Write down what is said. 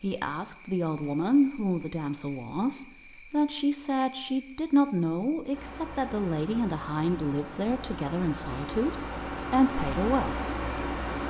He asked the old woman who the damsel was, but she said she did not know, except that the lady and the hind lived there together in solitude, and paid her well.